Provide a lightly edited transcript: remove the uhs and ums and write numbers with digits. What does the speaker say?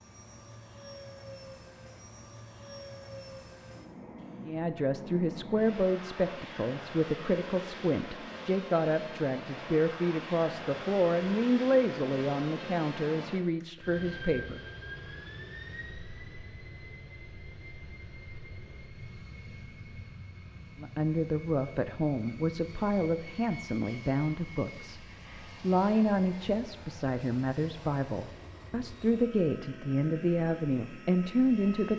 He addressed through his square-bowed spectacles with a critical squint. Jake got up, dragged his bare feet across the floor, and leaned lazily on the counter as he reached for his paper. Under the roof at home was a pile of handsomely bound books. Lying on a chest beside her mother's Bible, passed through the gate at the end of the avenue and turned into the